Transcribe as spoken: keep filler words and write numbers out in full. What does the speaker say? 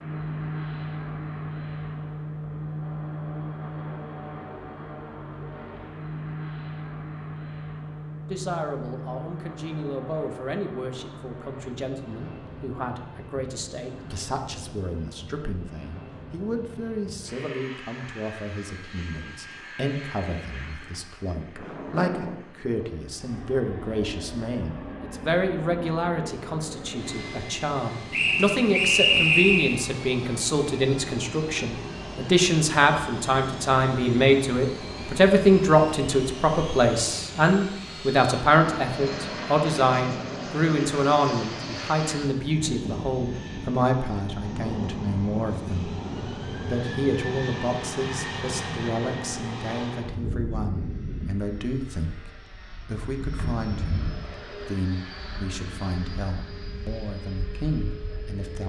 Desirable or uncongenial abode for any worshipful country gentleman who had a great estate. The Thatchers were in the stripping vein. He would very civilly come to offer his attendance and cover them with his cloak, like a courteous and very gracious man. Its very irregularity constituted a charm. Nothing except convenience had been consulted in its construction. Additions had from time to time been made to it, but everything dropped into its proper place and, without apparent effort or design, grew into an ornament and heightened the beauty of the whole. For my part, I gained no more of them, but he at all the boxes kissed the relics and gave at every one, and I do think, if we could find him, then we should find hell more than the king, and if thou